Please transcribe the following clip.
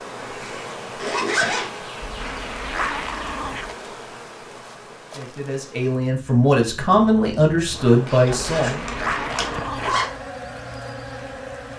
As alien from what is commonly understood by some.